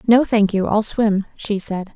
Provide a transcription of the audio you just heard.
No thank you, I'll swim, she said.